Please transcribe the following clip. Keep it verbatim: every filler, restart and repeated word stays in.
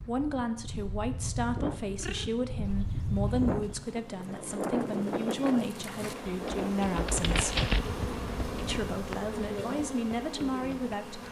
One glance at her white, startled face assured him, more than words could have done, that something of unusual nature had occurred during their absence. About love, and advised me never to marry without